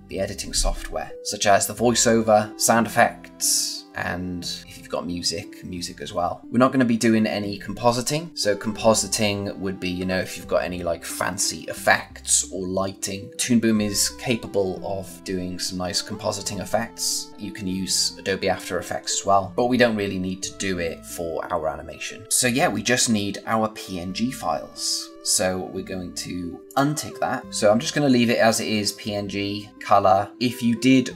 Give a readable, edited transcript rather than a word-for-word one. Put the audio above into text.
the editing software, such as the voiceover, sound effects, and if you've got music as well. We're not going to be doing any compositing. So compositing would be, you know, if you've got any like fancy effects or lighting. Toon Boom is capable of doing some nice compositing effects. You can use Adobe After Effects as well, but we don't really need to do it for our animation. So yeah, we just need our PNG files. So we're going to untick that. So I'm just going to leave it as it is, PNG, color. If you did